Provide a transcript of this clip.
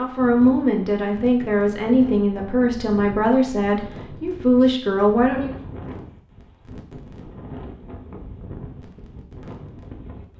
Not for a moment did I think there was anything in the purse till my brother said, "You foolish girl, why don't you